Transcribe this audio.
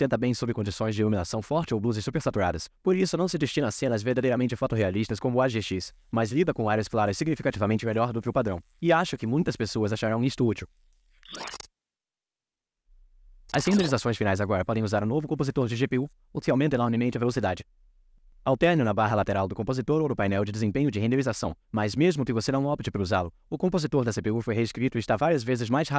sustenta bem sob condições de iluminação forte ou luzes supersaturadas. Por isso, não se destina a cenas verdadeiramente fotorrealistas como o AGX, mas lida com áreas claras significativamente melhor do que o padrão. E acho que muitas pessoas acharão isto útil. As renderizações finais agora podem usar um novo compositor de GPU, o que aumenta enormemente a velocidade. Alterne na barra lateral do compositor ou no painel de desempenho de renderização, mas mesmo que você não opte por usá-lo, o compositor da CPU foi reescrito e está várias vezes mais rápido